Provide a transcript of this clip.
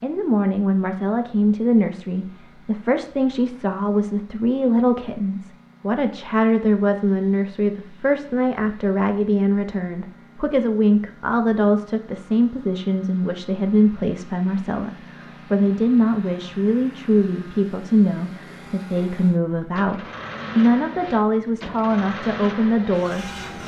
In the morning, when Marcella came to the nursery, the first thing she saw was the 3 little kittens. What a chatter there was in the nursery the first night after Raggedy Ann returned. Quick as a wink, all the dolls took the same positions in which they had been placed by Marcella, for they did not wish really truly people to know that they could move about. None of the dollies was tall enough to open the door,